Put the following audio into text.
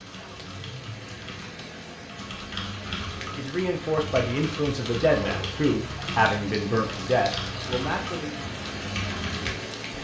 is reinforced by the influence of the dead man, who, having been burnt to death, will naturally...